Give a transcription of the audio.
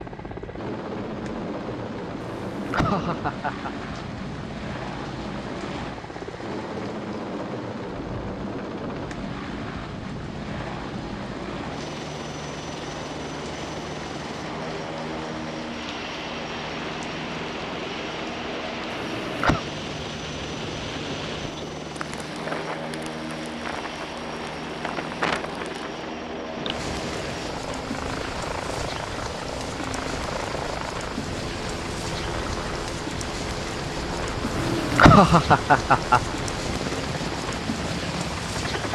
Ha ha ha ha ha ha.